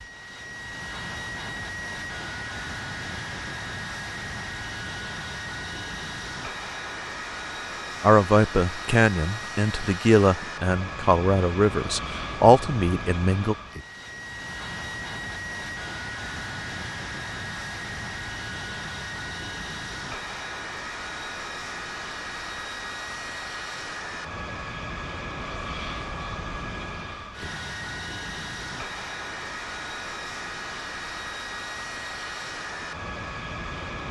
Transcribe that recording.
Aravaipa Canyon into the Gila and Colorado rivers, all to meet in Mingle Creek.